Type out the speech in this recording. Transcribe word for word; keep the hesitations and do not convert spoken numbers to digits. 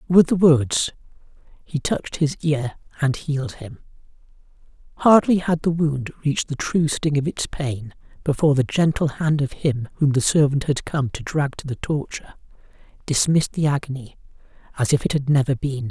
With the words, he touched his ear and healed him. Hardly had the wound reached the true sting of its pain before the gentle hand of him whom the servant had come to drag to the torture dismissed the agony as if it had never been.